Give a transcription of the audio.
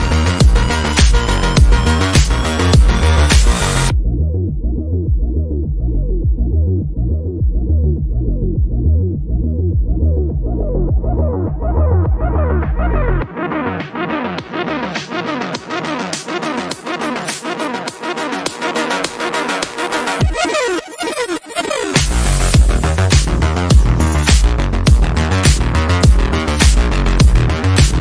(no speech)